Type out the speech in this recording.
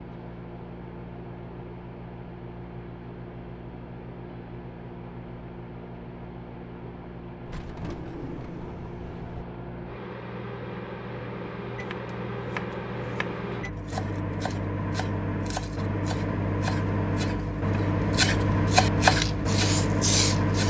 (no speech)